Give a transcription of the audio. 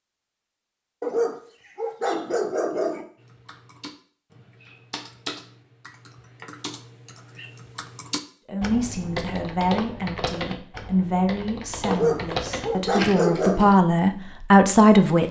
It only seemed her very empty and very soundless at the door of the parlour, outside of which